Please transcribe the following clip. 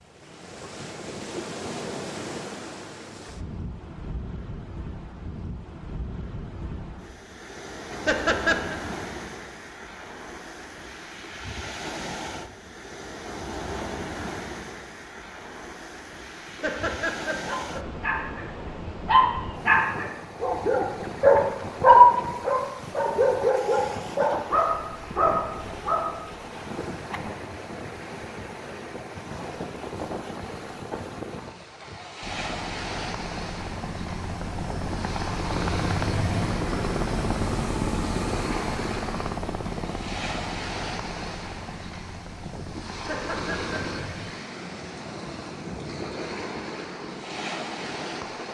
(no speech)